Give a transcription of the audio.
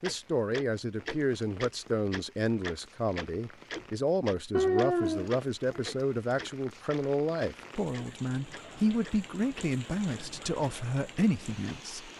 This story, as it appears in Whetstone's endless comedy, is almost as rough as the roughest episode of actual criminal life. Poor old man. He would be greatly embarrassed to offer her anything else.